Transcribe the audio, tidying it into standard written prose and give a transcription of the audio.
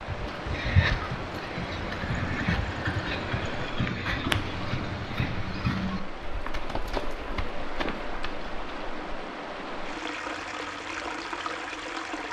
(no speech)